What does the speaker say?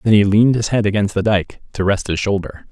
Then he leaned his head against the dike to rest his shoulder.